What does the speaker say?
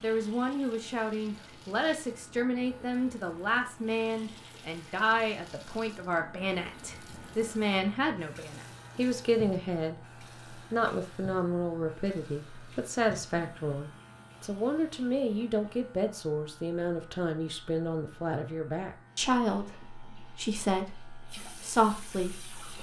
There was one who was shouting, "Let us exterminate them to the last man and die at the point of our bayonet." This man had no bayonet. He was getting ahead, not with phenomenal rapidity, but satisfactorily. It's a wonder to me you don't get bed sores the amount of time you spend on the flat of your back. "Child," she said, softly,